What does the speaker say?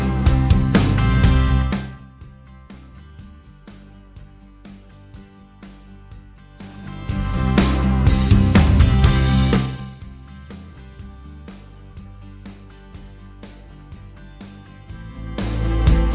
(no speech)